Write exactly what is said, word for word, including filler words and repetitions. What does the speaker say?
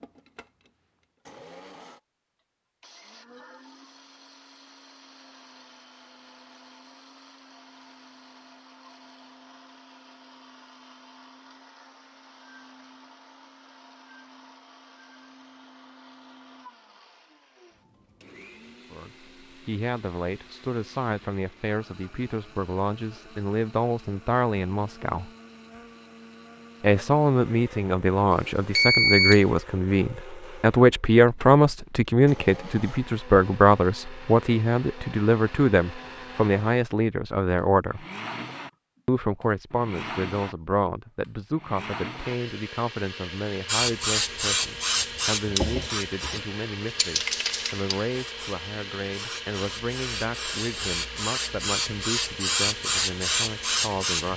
He had of late stood aside from the affairs of the Petersburg lodges and lived almost entirely in Moscow. A solemn meeting of the Lodge of the Second Degree was convened, at which Pierre promised to communicate to the Petersburg Brothers what he had to deliver to them from the highest leaders of their order. He knew from correspondence with those abroad that Bezúkhov had obtained the confidence of many highly placed persons, had been initiated into many mysteries, had been raised to a higher grade, and was bringing back with him much that might conduce to the advantage of the Masonic cause in Russia.